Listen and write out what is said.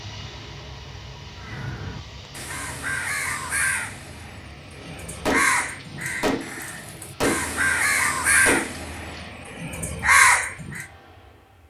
(no speech)